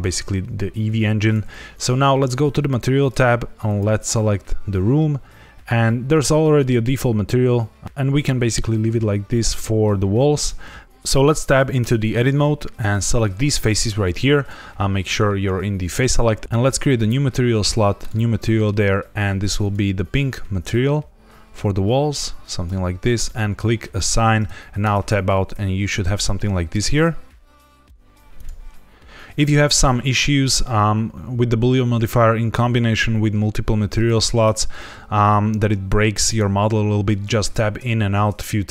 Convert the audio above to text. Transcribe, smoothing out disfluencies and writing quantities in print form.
basically the EV engine. So now let's go to the material tab and let's select the room, and there's already a default material and we can basically leave it like this for the walls. So let's tab into the edit mode and select these faces right here. Make sure you're in the face select, and let's create a new material slot, new material there, and this will be the pink material for the walls, something like this, and click assign, and now tab out and you should have something like this here. If you have some issues with the Boolean modifier in combination with multiple material slots, that it breaks your model a little bit, just tab in and out a few